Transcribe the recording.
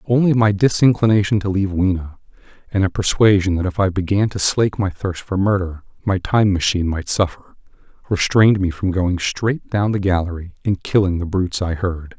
only my disinclination to leave Weena, and a persuasion that if I began to slake my thirst for murder, my time machine might suffer, restrained me from going straight down the gallery and killing the brutes I heard.